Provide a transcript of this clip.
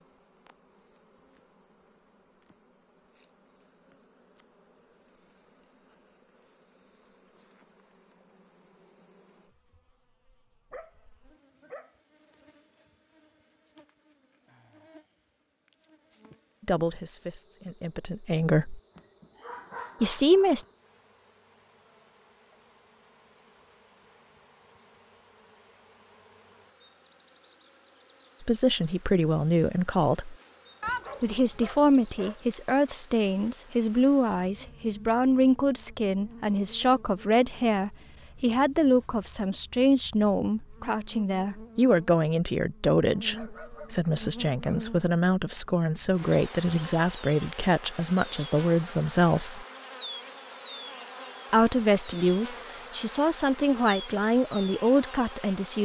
Doubled his fists in impotent anger. You see, miss? His position he pretty well knew and called. With his deformity, his earth stains, his blue eyes, his brown wrinkled skin, and his shock of red hair, he had the look of some strange gnome crouching there. You are going into your dotage, said Mrs. Jenkins, with an amount of scorn so great that it exasperated Ketch as much as the words themselves. Out of vestibule, she saw something white lying on the old cut and disused